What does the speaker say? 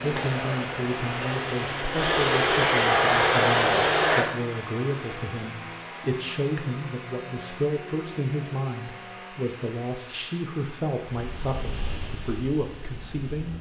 This sentiment gave him both a special recognition and humility that were agreeable to him. It showed him that what was still first in his mind was the loss she herself might suffer. For you of conceiving